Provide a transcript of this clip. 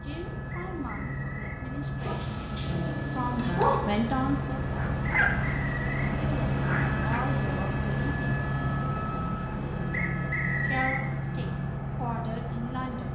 During 5 months, the administration went on so Care State, quartered in London.